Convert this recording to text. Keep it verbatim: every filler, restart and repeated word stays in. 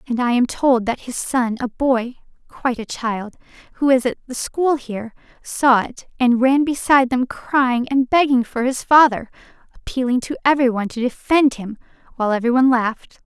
and I am told that his son, a boy, quite a child, who is at the school here, saw it and ran beside them crying and begging for his father, appealing to everyone to defend him, while everyone laughed,